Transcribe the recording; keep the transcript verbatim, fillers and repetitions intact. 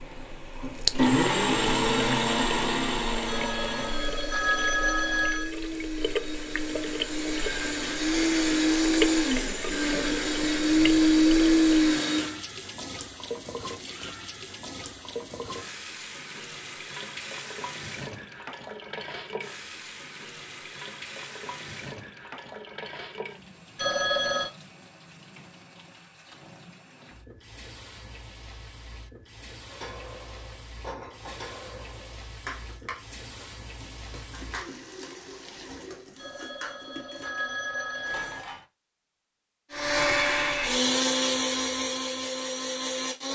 (no speech)